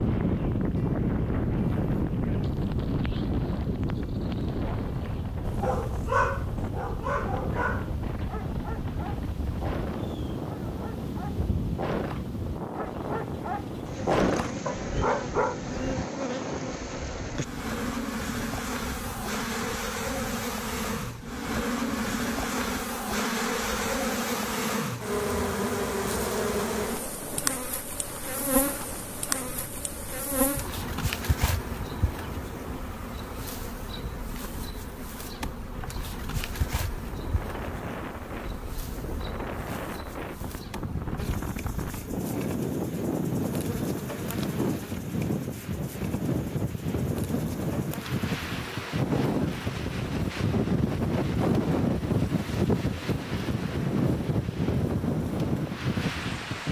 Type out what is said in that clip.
(no speech)